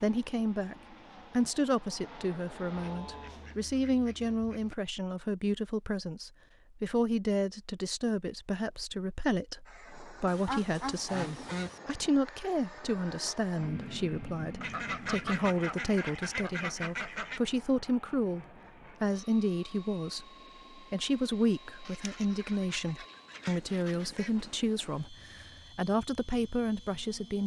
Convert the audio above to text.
Then he came back and stood opposite to her for a moment, receiving the general impression of her beautiful presence, before he dared to disturb it, perhaps to repel it, by what he had to say. "I do not care to understand," she replied, taking hold of the table to steady herself, for she thought him cruel, as indeed he was, and she was weak with her indignation. Materials for him to choose from, and after the paper and brushes had been